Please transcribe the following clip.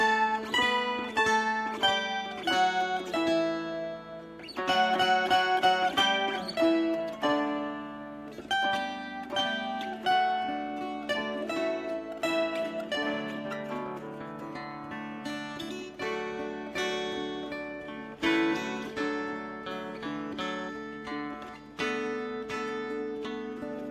(no speech)